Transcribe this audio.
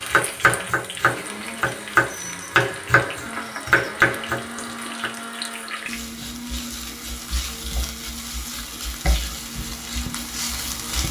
(no speech)